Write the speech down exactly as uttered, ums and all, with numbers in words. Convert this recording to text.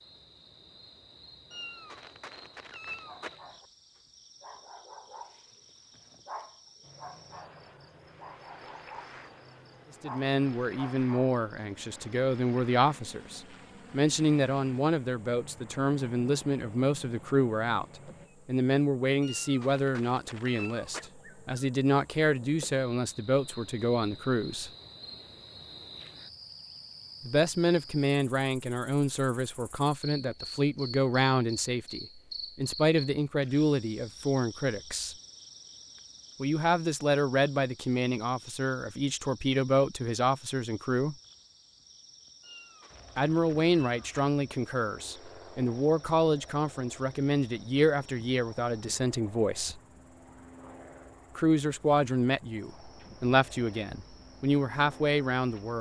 The men were even more anxious to go than were the officers, mentioning that on one of their boats the terms of enlistment of most of the crew were out, and the men were waiting to see whether or not to re-enlist, as they did not care to do so unless the boats were to go on the cruise. The best men of command rank in our own service were confident that the fleet would go round in safety, in spite of the incredulity of foreign critics. Will you have this letter read by the commanding officer of each torpedo boat to his officers and crew? Admiral Wainwright strongly concurs, and the War College Conference recommended it year after year without a dissenting voice. Cruiser squadron met you, and left you again, when you were halfway round the world.